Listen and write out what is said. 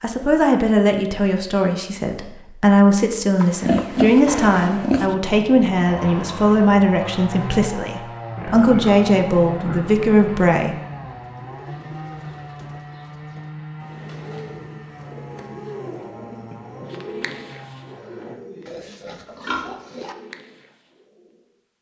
"I suppose I had better let you tell your story," she said, "and I will sit still and listen. During this time I will take you in hand and you must follow my directions implicitly." Uncle J.J. Bald, the Vicar of Bray.